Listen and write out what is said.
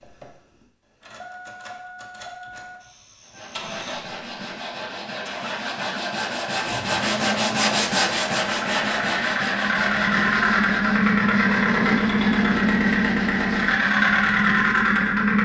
(no speech)